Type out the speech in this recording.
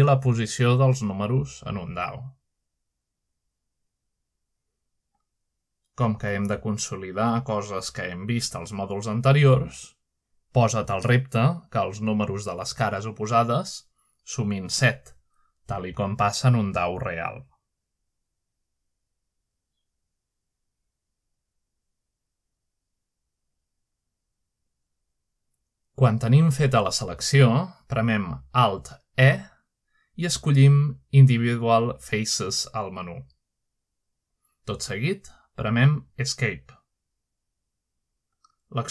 la posició dels números en un dau. Com que hem de consolidar coses que hem vist als mòduls anteriors, posa't el repte que els números de les cares oposades sumin 7, tal i com passa en un dau real. Quan tenim feta la selecció, premem Alt-E i escollim Individual Faces al menú. Tot seguit, premem Escape.